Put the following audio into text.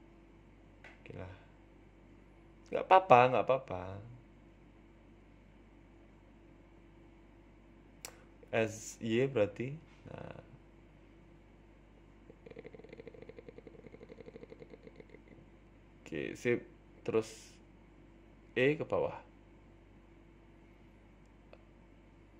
Oke lah. Nggak apa-apa. SY berarti. Nah. Oke, sip. Terus E ke bawah.